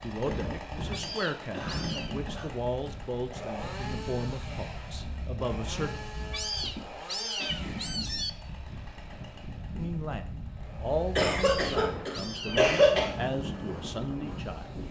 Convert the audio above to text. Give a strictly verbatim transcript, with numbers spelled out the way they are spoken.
Below deck is a square cabin of which the walls bulged out in the form of parks above a circle. Land, all the country life comes to me as to a Sunday child.